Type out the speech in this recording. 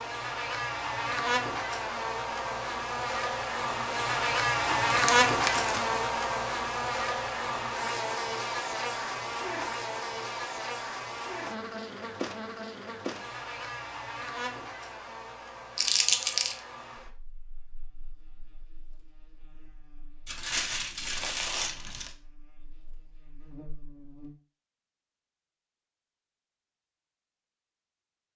(no speech)